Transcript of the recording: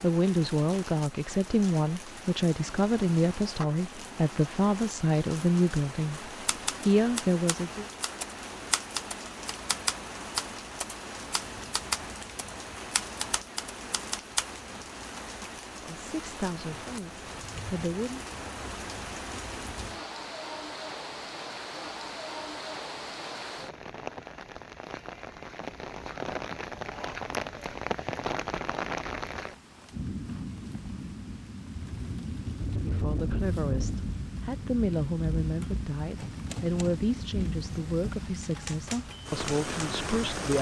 The windows were all dark excepting one, which I discovered in the upper story, at the farther side of the new building. Here there was a $6,000, but the wooden before the cleverest. Had the miller whom I remembered died, and were these changes the work of his successor? Oswald first